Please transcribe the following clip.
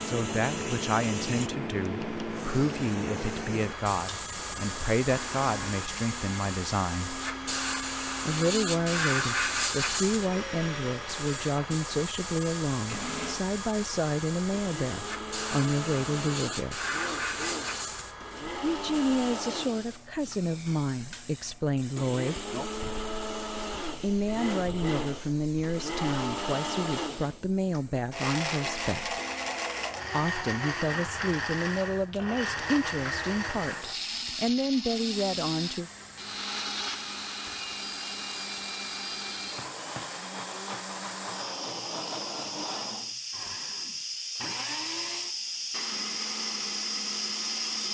So that which I intend to do, prove ye if it be of God, and pray that God may strengthen my design. A little while later, the 3 white envelopes were jogging sociably along, side by side in a mail bag, on their way to Louisville. Eugenia is a sort of cousin of mine, explained Lloyd. A man riding over from the nearest town twice a week brought the mail bag on horseback. Often he fell asleep in the middle of the most interesting part, and then Betty read on to